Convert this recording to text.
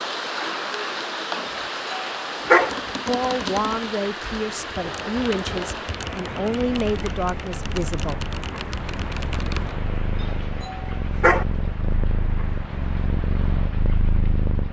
Paul Wan Wei pierced but a few inches and only made the darkness visible.